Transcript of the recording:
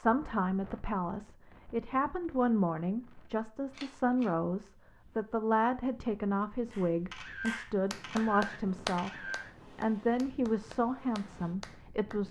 Some time at the palace, it happened one morning, just as the sun rose, that the lad had taken off his wig and stood and washed himself, and then he was so handsome it was